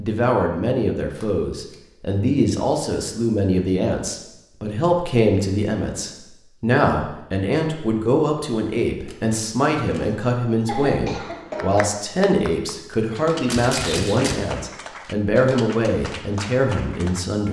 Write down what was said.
devoured many of their foes, and these also slew many of the ants. But help came to the emmets. Now an ant would go up to an ape and smite him and cut him in twain, whilst 10 apes could hardly master one ant, and bear him away and tear him in sunder.